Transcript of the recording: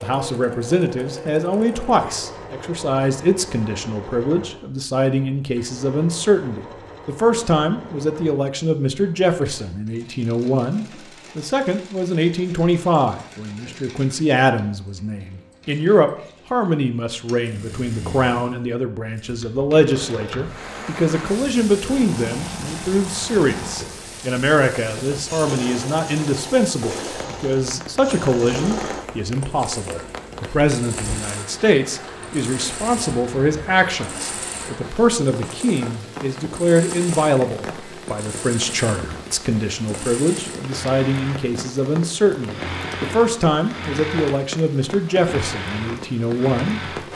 The House of Representatives has only twice exercised its conditional privilege of deciding in cases of uncertainty. The first time was at the election of Mr. Jefferson in 1801. The second was in 1825, when Mr. Quincy Adams was named. In Europe, harmony must reign between the Crown and the other branches of the legislature, because a collision between them may prove serious. In America, this harmony is not indispensable, because such a collision is impossible. The President of the United States is responsible for his actions, but the person of the King is declared inviolable by the French Charter. Its conditional privilege of deciding in cases of uncertainty. The first time was at the election of Mr. Jefferson in 1801.